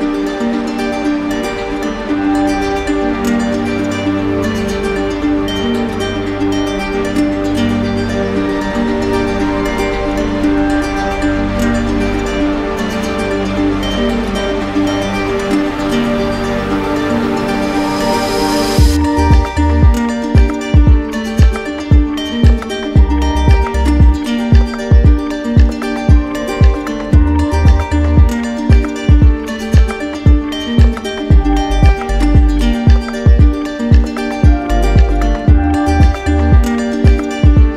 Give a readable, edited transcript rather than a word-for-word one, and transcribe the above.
(no speech)